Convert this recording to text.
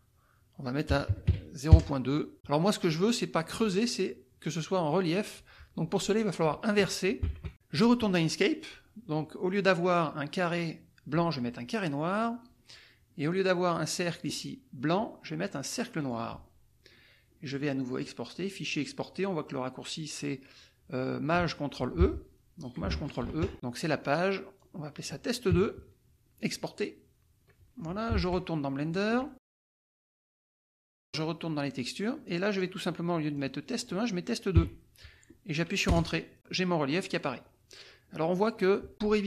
On va mettre à 0.2. Alors moi, ce que je veux, c'est pas creuser, c'est que ce soit en relief. Donc pour cela, il va falloir inverser. Je retourne dans Inkscape. Donc au lieu d'avoir un carré blanc, je vais mettre un carré noir. Et au lieu d'avoir un cercle ici blanc, je vais mettre un cercle noir. Je vais à nouveau exporter, fichier exporté. On voit que le raccourci c'est Maj CTRL-E. Donc Maj CTRL-E. Donc c'est la page. On va appeler ça test 2. Exporter. Voilà, je retourne dans Blender. Je retourne dans les textures. Et là, je vais tout simplement, au lieu de mettre test 1, je mets test 2. Et j'appuie sur Entrée. J'ai mon relief qui apparaît. Alors on voit que pour éviter